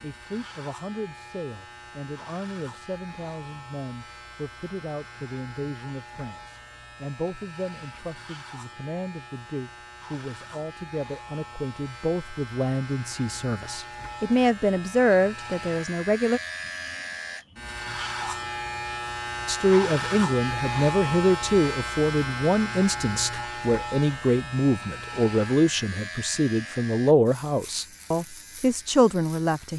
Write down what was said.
A fleet of 100 sail and an army of 7,000 men were fitted out for the invasion of France, and both of them entrusted to the command of the Duke, who was altogether unacquainted both with land and sea service. It may have been observed that there is no regular history of England had never hitherto afforded one instance where any great movement or revolution had proceeded from the lower house. His children were left to